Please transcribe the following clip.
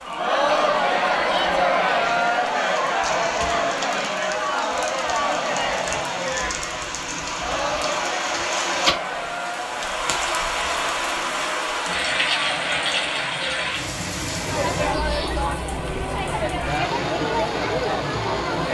(no speech)